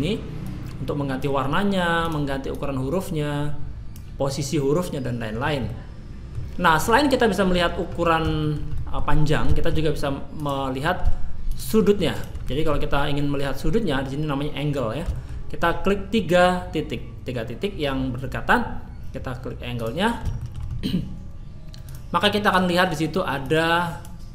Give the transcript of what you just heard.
ini untuk mengganti warnanya, mengganti ukuran hurufnya, posisi hurufnya, dan lain-lain. Nah, selain kita bisa melihat ukuran panjang, kita juga bisa melihat sudutnya. Jadi kalau kita ingin melihat sudutnya, di sini namanya angle ya. Kita klik 3 titik yang berdekatan, kita klik angle-nya. Maka kita akan lihat di situ ada